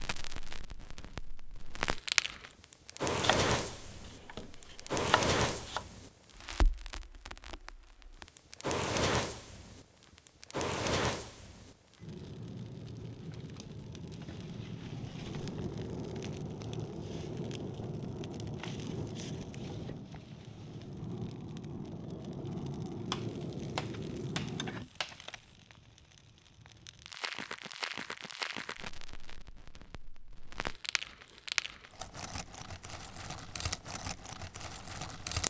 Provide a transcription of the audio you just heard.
(no speech)